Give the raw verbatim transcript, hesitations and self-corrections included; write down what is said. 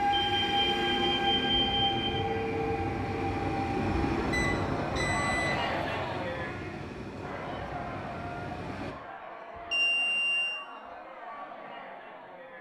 (no speech)